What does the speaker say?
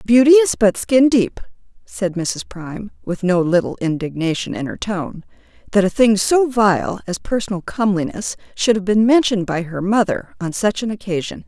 "Beauty is but skin deep," said Mrs. Prime, with no little indignation in her tone. That a thing so vile as personal comeliness should have been mentioned by her mother on such an occasion